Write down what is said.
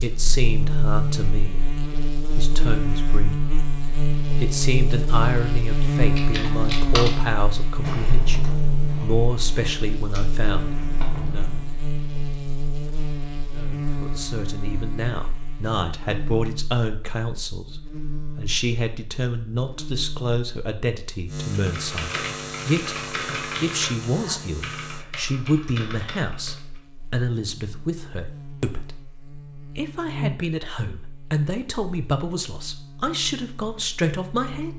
It seemed hard to me. His tone was brief. It seemed an irony of fate beyond my poor powers of comprehension, more especially when I found, no, for certain even now, night had brought its own counsels, and she had determined not to disclose her identity to Mernside. Yet, if she was ill, she would be in the house, and Elizabeth with her. If I had been at home, and they told me Baba was lost, I should have gone straight off my head.